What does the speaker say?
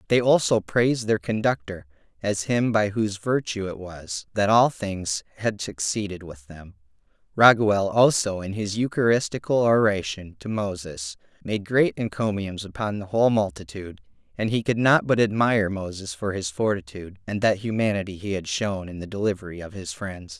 They also praised their conductor as him by whose virtue it was that all things had succeeded with them. Raguel also, in his Eucharistical oration to Moses, made great encomiums upon the whole multitude, and he could not but admire Moses for his fortitude and that humanity he had shown in the delivery of his friends.